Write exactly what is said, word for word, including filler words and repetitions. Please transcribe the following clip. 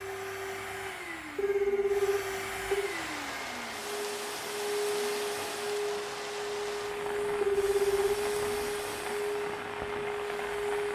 (no speech)